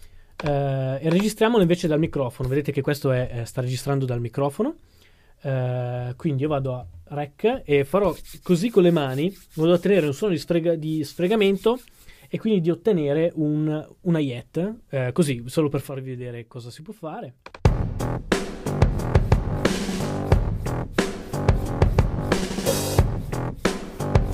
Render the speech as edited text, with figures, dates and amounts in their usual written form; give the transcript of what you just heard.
E registriamolo invece dal microfono. Vedete che questo sta registrando dal microfono. Quindi io vado a rec e farò così con le mani in modo da ottenere un suono di sfregamento e quindi di ottenere una hi-hat, così solo per farvi vedere cosa si può fare.